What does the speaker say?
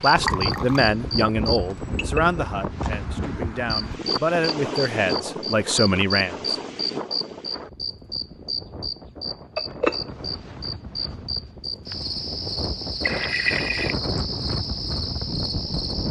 Lastly, the men, young and old, surround the hut and, stooping down, butt at it with their heads, like so many rams.